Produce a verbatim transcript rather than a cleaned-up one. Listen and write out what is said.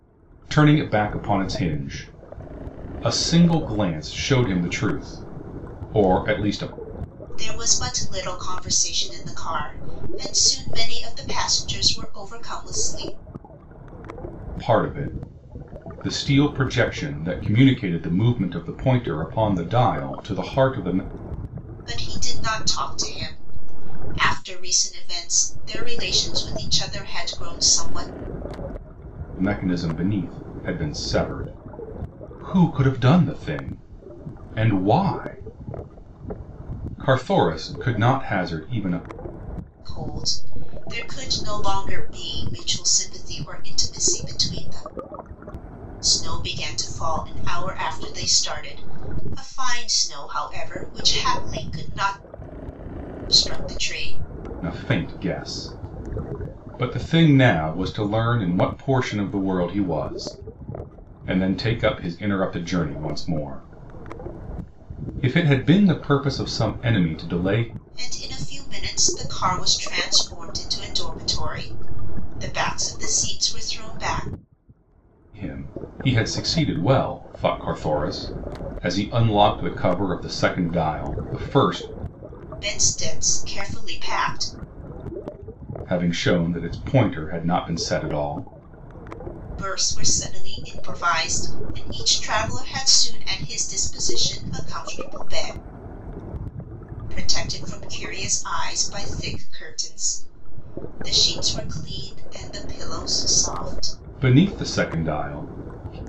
turning it back upon its hinge. A single glance showed him the truth, or at least a... There was but little conversation in the car, and soon many of the passengers were overcome with sleep. Part of it, the steel projection that communicated the movement of the pointer upon the dial to the heart of the... But he did not talk to him. After recent events, their relations with each other had grown somewhat... The mechanism beneath had been severed. Who could have done the thing? And why? Carthoris could not hazard even a... Cold. There could no longer be mutual sympathy or intimacy between them. Snow began to fall an hour after they started. A fine snow, however, which happily could not struck the tree. A faint guess. But the thing now was to learn in what portion of the world he was, and then take up his interrupted journey once more. If it had been the purpose of some enemy to delay... And in a few minutes the car was transformed into a dormitory. The backs of the seats were thrown back. Him. He had succeeded well, thought Carthoris, as he unlocked the cover of the second dial, the first... bedsteads carefully packed, having shown that its pointer had not been set at all. Berths were suddenly improvised, and each traveler had soon at his disposition a comfortable bed, protected from curious eyes by thick curtains. The sheets were clean and the pillows soft. Beneath the second dial,